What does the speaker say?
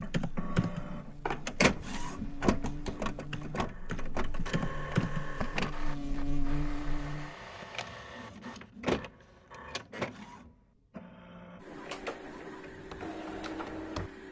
(no speech)